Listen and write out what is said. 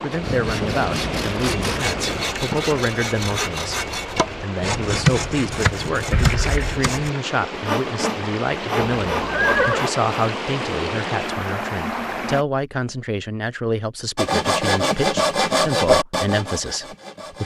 prevent their running about and losing the pets, Popopo rendered them motionless. And then he was so pleased with his work that he decided to remain in the shop and witness the delight of the milliner when she saw how daintily her cat Torno trimmed. Tell why concentration naturally helps the speaker to change pitch, tempo, and emphasis.